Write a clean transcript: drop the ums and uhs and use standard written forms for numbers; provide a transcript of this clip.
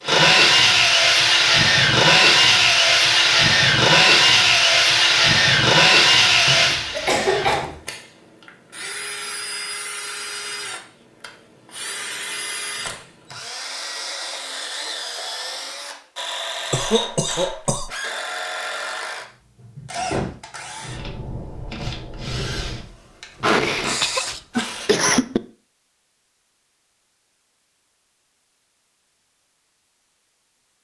(no speech)